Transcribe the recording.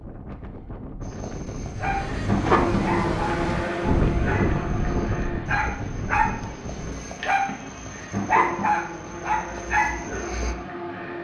(no speech)